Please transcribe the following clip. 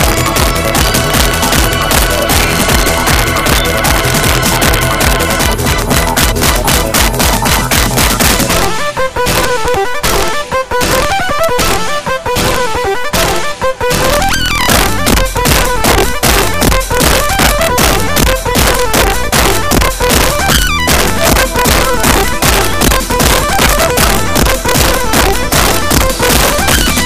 (no speech)